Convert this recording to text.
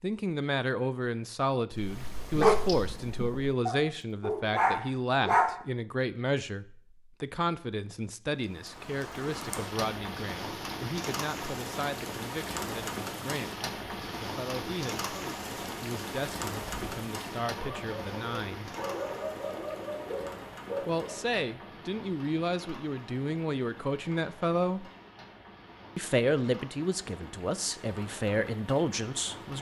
Thinking the matter over in solitude, he was forced into a realization of the fact that he lacked, in a great measure, the confidence and steadiness characteristic of Rodney Grant, and he could not put aside the conviction that it was Grant, the fellow he had coached, who was destined to become the star pitcher of the Nine. Well, say, didn't you realize what you were doing while you were coaching that fellow? Every fair liberty was given to us, every fair indulgence was